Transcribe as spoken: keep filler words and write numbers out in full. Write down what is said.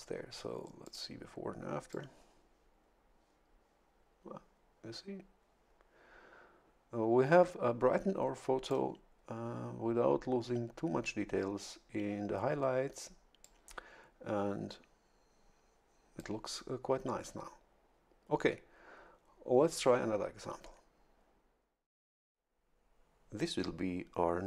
there. So let's see before and after. Well, you see, uh, we have uh, brightened our photo uh, without losing too much details in the highlights, and it looks uh, quite nice now. Okay, let's try another example. This will be our